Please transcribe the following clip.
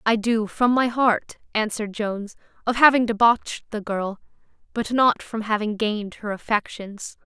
"I do, from my heart," answered Jones, "of having debauched the girl, but not from having gained her affections."